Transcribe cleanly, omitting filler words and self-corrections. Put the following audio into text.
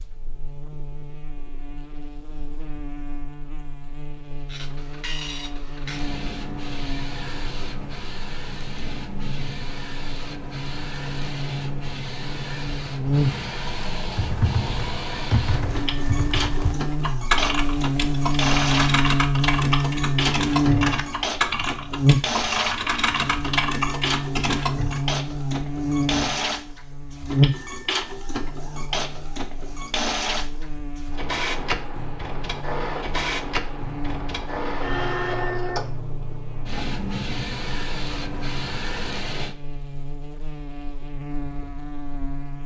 (no speech)